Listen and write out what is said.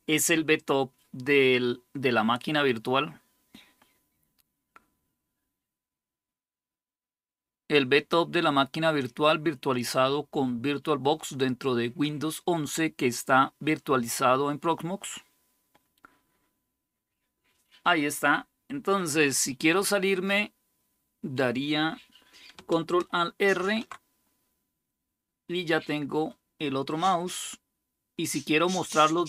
es el VTOP de la máquina virtual. El VTOP de la máquina virtual virtualizado con VirtualBox dentro de Windows 11 que está virtualizado en Proxmox. Ahí está. Entonces, si quiero salirme, daría Control Alt R y ya tengo el otro mouse. Y si quiero mostrarlos